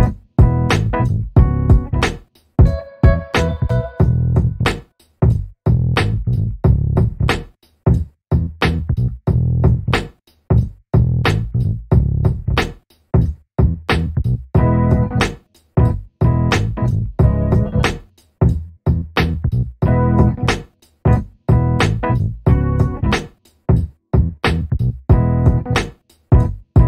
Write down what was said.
(no speech)